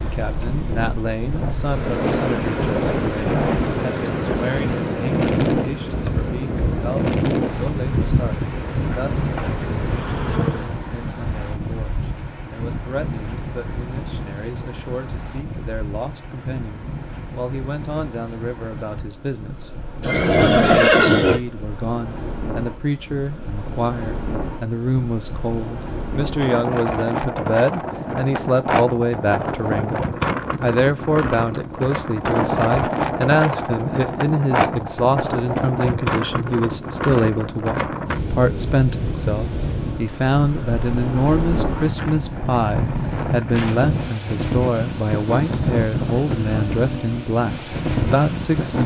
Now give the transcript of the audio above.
Captain, Nat Lane, son of Senator Joseph Lane, had been swearing in angry impatience for being compelled to make so late a start, thus eventually joining in a mail march, and was threatening to put the missionaries ashore to seek their lost companion, while he went on down the river about his business, when the missionaries indeed were gone, and the preacher and the choir, and the room was cold. Mr. Young was then put to bed, and he slept all the way back to Wrangell. I therefore bound it closely to his side, and asked him if in his exhausted and trembling condition he was still able to walk. Part spent himself, he found that an enormous Christmas pie had been left at his door by a white-haired old man dressed in black, about 6 1/2